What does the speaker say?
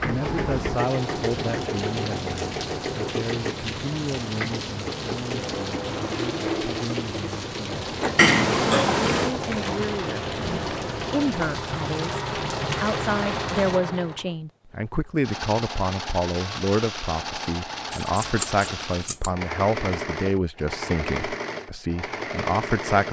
Never does silence hold that feeling at last, but there is a continual murmur from the stillness and the cloud that presumes not to rest. Dreary and drearier. In her, that is. Outside there was no change. And quickly they called upon Apollo, lord of prophecy, and offered sacrifice upon the health as the day was just sinking.